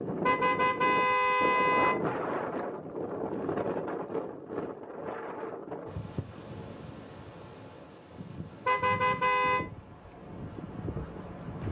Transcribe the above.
(no speech)